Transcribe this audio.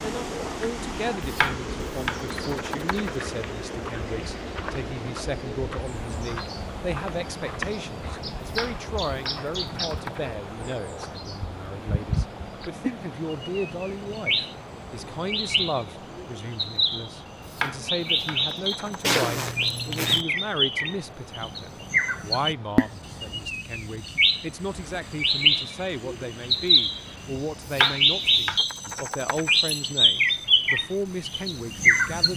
They're not altogether dependent on good fortune, neither, said Mr. Kendricks, taking his second daughter on his knee. They have expectations. It's very trying and very hard to bear, we know, said one of the married ladies. But think of your dear darling wife. His kindest love, resumed Nicholas, and to say that he had no time to write, or that he was married to Miss Petowker. Why, Ma, said Mr. Kenwigs, it's not exactly for me to say what they may be, or what they may not be, of their old friend's name, before Miss Kenwigs has gathered